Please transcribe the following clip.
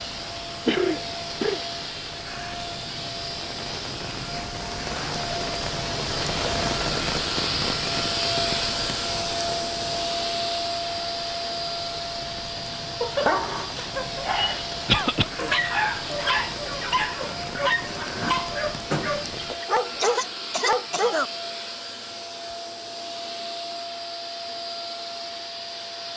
(no speech)